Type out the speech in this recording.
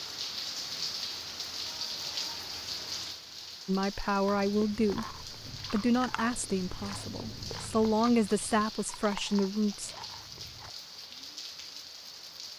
In my power I will do, but do not ask the impossible, so long as the sap was fresh in the roots.